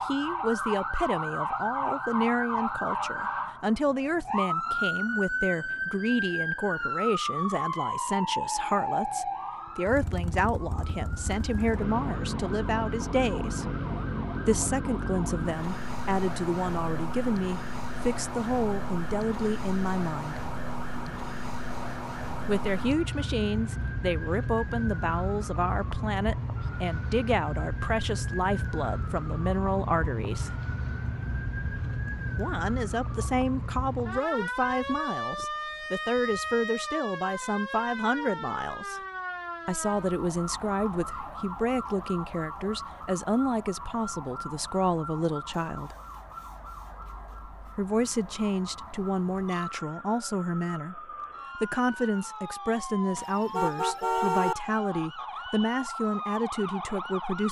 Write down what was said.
He was the epitome of all Venerian culture, until the Earthmen came with their greedy incorporations and licentious harlots. The Earthlings outlawed him, sent him here to Mars to live out his days. This second glimpse of them, added to the one already given me, fixed the whole indelibly in my mind. With their huge machines, they rip open the bowels of our planet and dig out our precious lifeblood from the mineral arteries. One is up the same cobbled road 5 miles. The third is further still by some 500 miles. I saw that it was inscribed with Hebraic-looking characters as unlike as possible to the scrawl of a little child. Her voice had changed to one more natural, also her manner. The confidence expressed in this outburst, the vitality, the masculine attitude he took were produced